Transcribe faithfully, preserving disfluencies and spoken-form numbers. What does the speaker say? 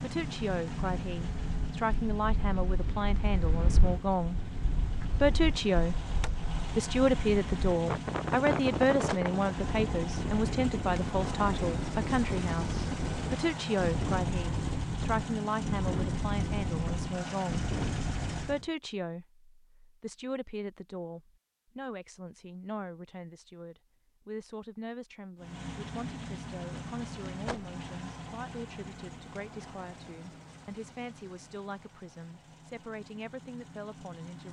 "Bertuccio!" cried he, striking a light hammer with a pliant handle on a small gong. "Bertuccio!" The steward appeared at the door. I read the advertisement in one of the papers, and was tempted by the false title, "A Country House." "Bertuccio!" cried he, striking a light hammer with a pliant handle on a small gong. "Bertuccio!" The steward appeared at the door. "No, Excellency, no," returned the steward, with a sort of nervous trembling, which Monte Cristo, a connoisseur in all emotions, quietly attributed to great disquietude, and his fancy was still like a prism, separating everything that fell upon it into